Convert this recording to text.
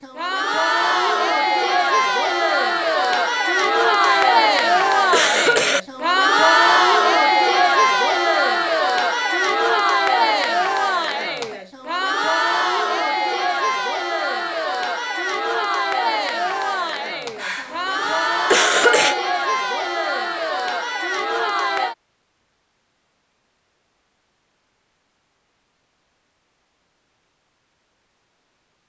(no speech)